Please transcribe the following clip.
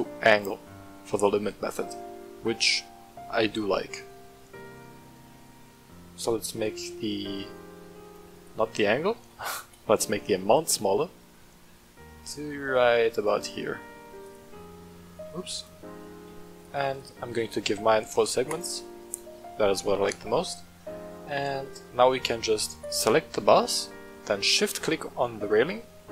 angle for the limit method, which I do like. So let's make not the angle, let's make the amount smaller to right about here. Oops. And I'm going to give mine 4 segments. That is what I like the most. And now we can just select the bus, then shift click on the railing,